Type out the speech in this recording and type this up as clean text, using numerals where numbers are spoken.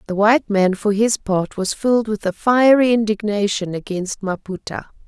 The white man, for his part, was filled with a fiery indignation against Maputa.